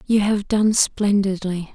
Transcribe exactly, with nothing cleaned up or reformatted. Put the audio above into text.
You have done splendidly.